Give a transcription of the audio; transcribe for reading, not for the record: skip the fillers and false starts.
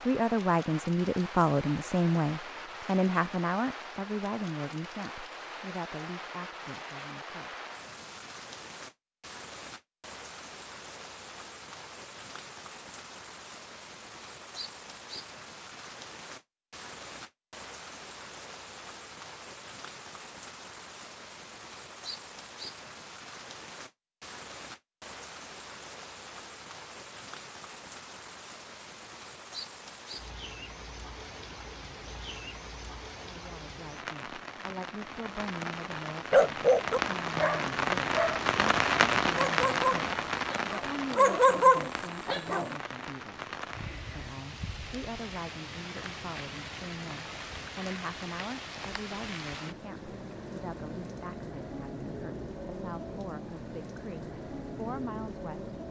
3 other wagons immediately followed in the same way, and in half an hour every wagon was in camp, without the least accident having occurred. A likeness to a burning of the moral but only a little evidence perhaps the wagons would be there. Said I. 3 other wagons immediately followed in the same way, and in half an hour every wagon was in camp, without the least accident having occurred. The South Fork of Big Creek, 4 miles west